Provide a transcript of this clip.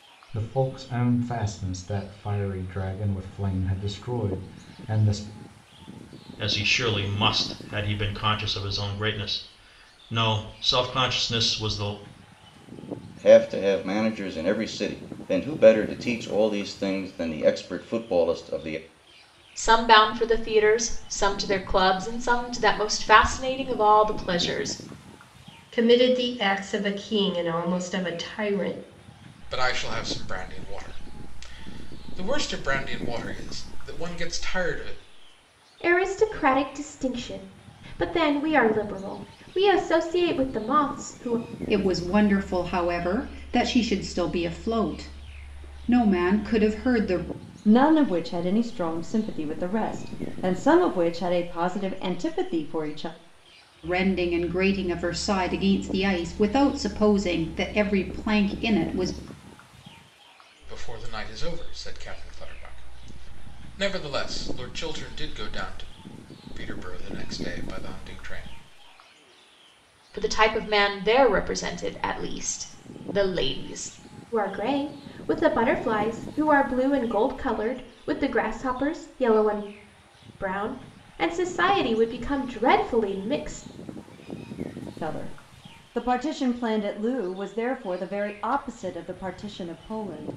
the folk's own fastness that fiery dragon with flame had destroyed, and this, as he surely must had he been conscious of his own greatness. No, self-consciousness was the... Have to have managers in every city. Then who better to teach all these things than the expert footballist of the... Some bound for the theaters, some to their clubs, and some to that most fascinating of all the pleasures. Committed the acts of a king and almost of a tyrant. But I shall have some brandy and water. The worst of brandy and water is that one gets tired of it. Aristocratic distinction. But then we are liberal. We associate with the moths who... It was wonderful, however, that she should still be afloat. No man could have heard the... None of which had any strong sympathy with the rest, and some of which had a positive antipathy for each other. Rending and grating of her side against the ice, without supposing that every plank in it was... Before the night is over, said Captain Clutterbuck. Nevertheless, Lord Chiltern did go down to Peterborough the next day by the hunting train. For the type of man there represented, at least, the ladies. Who are gray, with the butterflies, who are blue and gold-colored, with the grasshoppers, yellow and brown, and society would become dreadfully mixed. The partition planned at Loo was therefore the very opposite of the partition of Poland.